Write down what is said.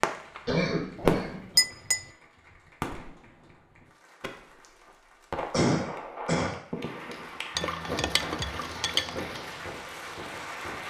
(no speech)